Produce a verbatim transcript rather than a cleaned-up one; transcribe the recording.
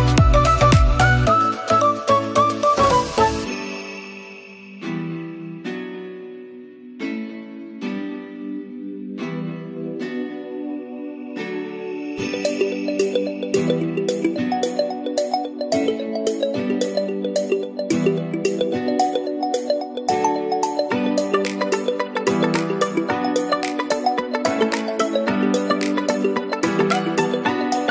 (no speech)